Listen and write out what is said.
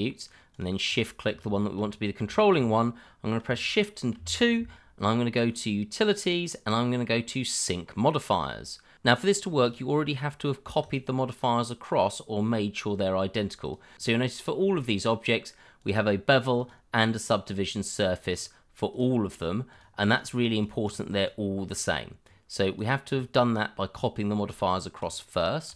and then shift click the one that we want to be the controlling one. I'm going to press shift and 2, and I'm going to go to utilities, and I'm going to go to sync modifiers. Now for this to work, you already have to have copied the modifiers across or made sure they're identical. So you'll notice for all of these objects, we have a bevel and a subdivision surface for all of them, and that's really important, they're all the same. So we have to have done that by copying the modifiers across first.